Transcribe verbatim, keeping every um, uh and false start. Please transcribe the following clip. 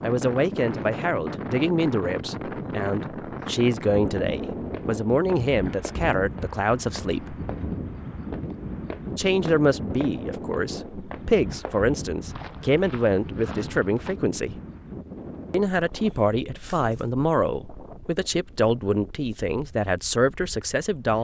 I was awakened by Harold digging me in the ribs, and "She's Going Today" was a morning hymn that scattered the clouds of sleep. Change there must be, of course. Pigs, for instance, came and went with disturbing frequency. Jane had a tea party at five on the morrow, with the cheap dull wooden tea things that had served her successive dolls